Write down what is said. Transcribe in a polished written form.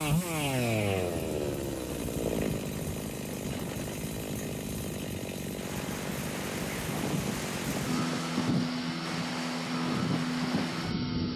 (no speech)